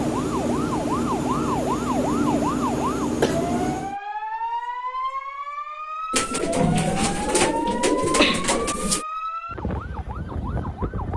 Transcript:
(no speech)